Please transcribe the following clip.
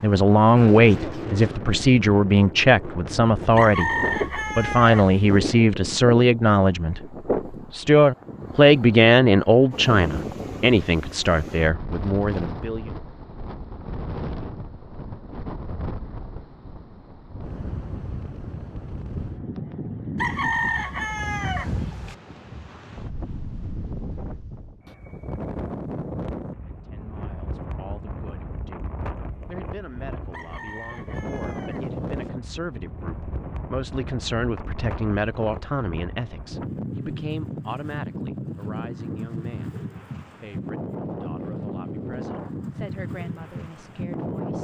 There was a long wait, as if the procedure were being checked with some authority. But finally, he received a surly acknowledgement. "Stuart, plague began in old China. Anything could start there, with more than 1 billion... conservative group, mostly concerned with protecting medical autonomy and ethics. He became automatically a rising young man, favorite, daughter of the lobby president, said her grandmother in a scared voice.